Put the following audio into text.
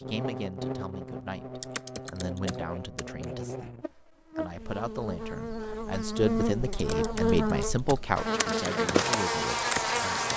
came again to tell me good night, and then went down to the train to sleep. And I put out the lantern, and stood within the cave, and made my simple couch beside the river Rivia, and slept.